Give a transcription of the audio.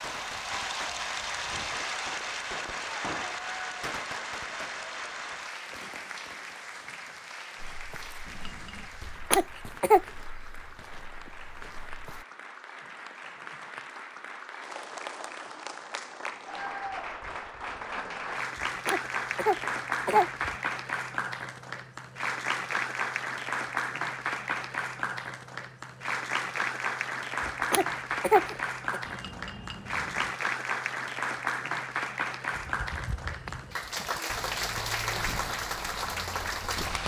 (no speech)